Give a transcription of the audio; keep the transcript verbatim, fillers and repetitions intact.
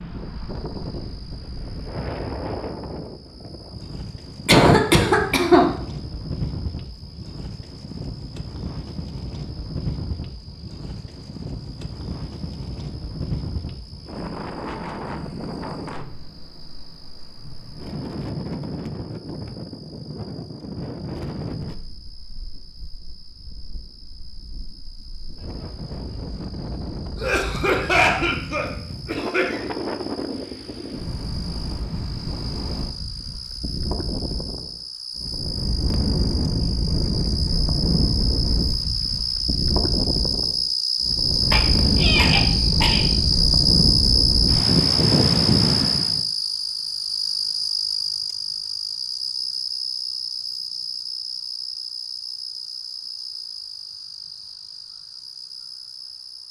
(no speech)